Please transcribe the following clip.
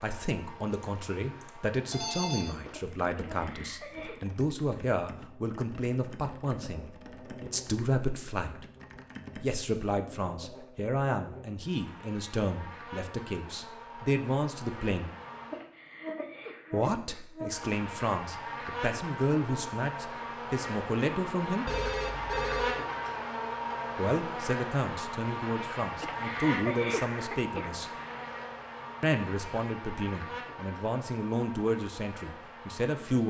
"I think, on the contrary, that it's a charming night," replied the Countess, "and those who are here will complain of but one thing: it's too rapid flight." "Yes," replied Franz, "here I am," and he, in his turn, left the caves. They advanced to the plain. "What!" exclaimed Franz, "the peasant girl who snatched his Moccoletto from him?" "Well," said the Count, turning towards Franz, "I told you there was some mistake in this." "Friend," responded Peppino, and advancing alone towards the sentry, he said a few